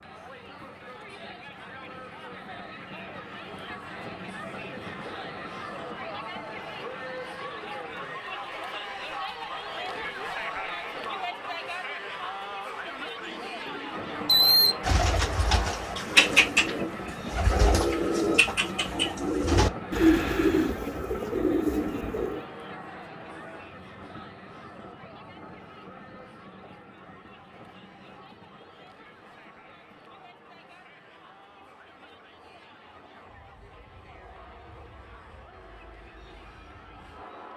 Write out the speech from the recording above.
(no speech)